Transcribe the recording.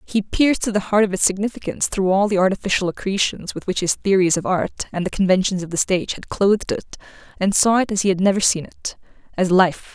He pierced to the heart of its significance through all the artificial accretions with which his theories of art and the conventions of the stage had clothed it, and saw it as he had never seen it, as life,